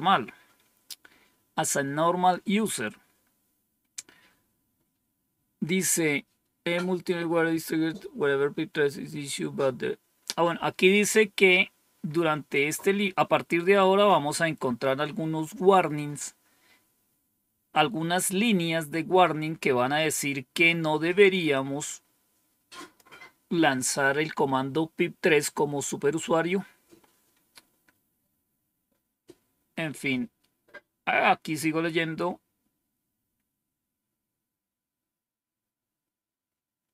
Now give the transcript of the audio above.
normal. As a normal user. Dice, multi-network distributed wherever pictures is issued, but bueno, aquí dice que durante a partir de ahora vamos a encontrar algunos warnings, algunas líneas de warning que van a decir que no deberíamos lanzar el comando pip3 como superusuario. En fin, aquí sigo leyendo.